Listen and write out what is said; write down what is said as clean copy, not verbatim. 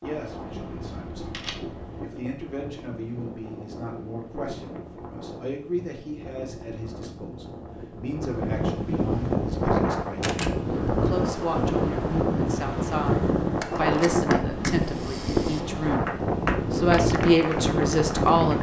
Yes, rejoined Simonson, if the intervention of a human being is not more questionable for us, I agree that he has at his disposal means of action beyond those possessed by nature. Close watching their movements outside, by listening attentively in each room, so as to be able to resist all